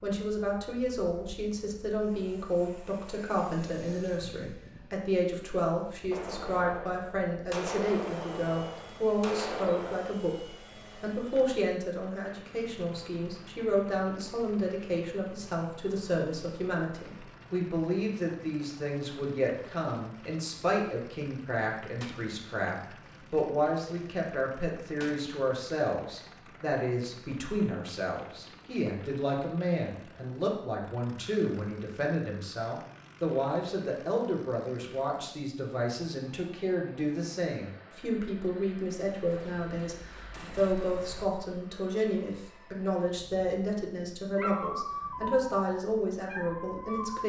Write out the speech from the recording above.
When she was about 2 years old, she insisted on being called Dr. Carpenter in the nursery. At the age of 12, she is described by a friend as a sedate little girl who always spoke like a book. And before she entered on her educational schemes, she wrote down a solemn dedication of herself to the service of humanity. We believe that these things would yet come, in spite of kingcraft and priestcraft, but wisely kept our pet theories to ourselves, that is, between ourselves. He acted like a man, and looked like one too when he defended himself. The wives of the elder brothers watched these devices and took care to do the same. Few people read Miss Edgeworth nowadays, though both Scott and Turgenev acknowledged their indebtedness to her novels, and her style is always admirable in its clear